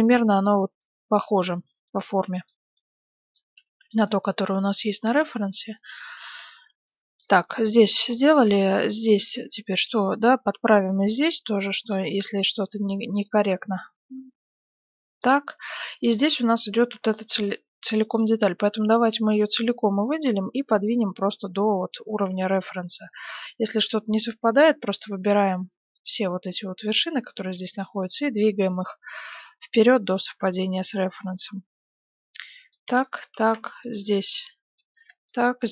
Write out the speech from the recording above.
Примерно оно вот похоже по форме на то, которое у нас есть на референсе. Так, здесь сделали, здесь теперь что, да, подправим и здесь тоже, что если что-то некорректно. Так, и здесь у нас идет вот эта целиком деталь, поэтому давайте мы ее целиком и выделим и подвинем просто до вот уровня референса. Если что-то не совпадает, просто выбираем все вот эти вот вершины, которые здесь находятся, и двигаем их вперед до совпадения с референсом. Так, здесь. Так,